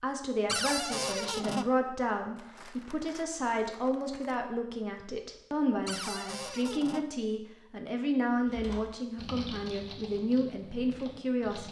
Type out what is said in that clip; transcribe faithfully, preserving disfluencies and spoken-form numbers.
As to the advertisement she had brought down, he put it aside almost without looking at it, alone by the fire, drinking her tea, and every now and then watching her companion with a new and painful curiosity.